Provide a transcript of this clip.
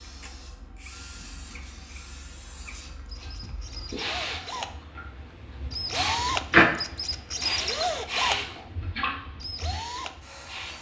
(no speech)